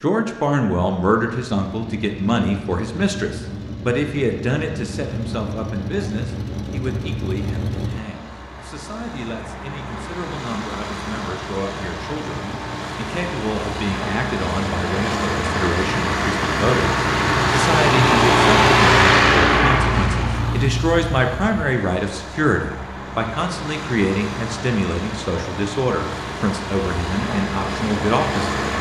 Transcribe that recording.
George Barnwell murdered his uncle to get money for his mistress, but if he had done it to set himself up in business, he would equally have been hanged. If society lets any considerable number of its members grow up near children, incapable of being acted on by rational consideration of Christian motives, society has accepted the consequences. It destroys my primary right of security by constantly creating and stimulating social disorder, prince over him, and optional good offices.